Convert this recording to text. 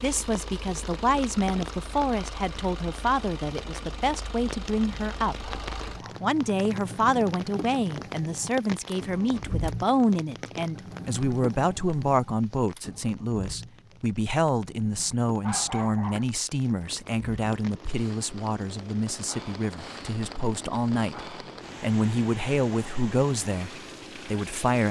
This was because the wise man of the forest had told her father that it was the best way to bring her up. One day, her father went away, and the servants gave her meat with a bone in it, and... As we were about to embark on boats at St. Louis, we beheld in the snow and storm many steamers anchored out in the pitiless waters of the Mississippi River to his post all night, and when he would hail with "Who goes there?" they would fire